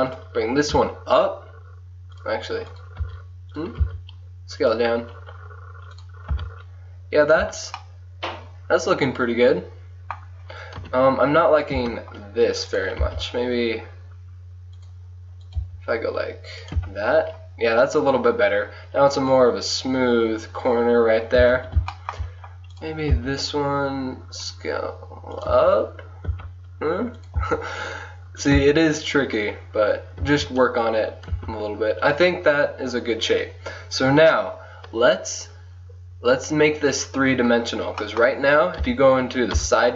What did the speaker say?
Bring this one up. Actually, scale it down. Yeah, that's looking pretty good. I'm not liking this very much. Maybe if I go like that. Yeah, that's a little bit better. Now it's more of a smooth corner right there. Maybe this one scale up. See, it is tricky, but just work on it a little bit. I think that is a good shape. So now let's make this 3-dimensional, because right now if you go into the side